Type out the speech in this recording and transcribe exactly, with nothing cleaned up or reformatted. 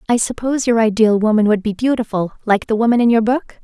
I suppose your ideal woman would be beautiful, like the woman in your book?